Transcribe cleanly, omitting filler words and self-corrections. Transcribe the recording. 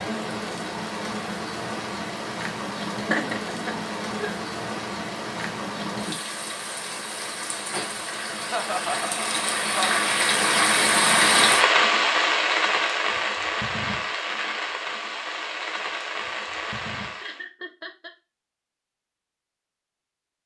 (no speech)